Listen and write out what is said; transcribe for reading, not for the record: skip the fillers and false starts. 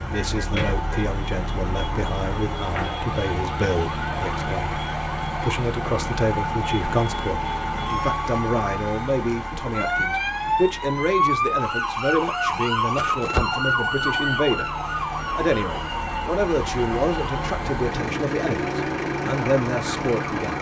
This is the note the young gentleman left behind with Anne to pay his bill, he explained, pushing it across the table to the Chief Constable. Vaktam Rhine, or maybe Tommy Atkins, which enrages the elephants very much, being the national anthem of the British invader. At any rate, whatever the tune was, it attracted the attention of the elephants, and then their sport began.